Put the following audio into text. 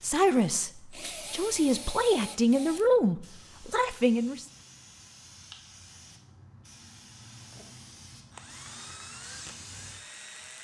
Cyrus! Josie is play acting in the room, laughing and...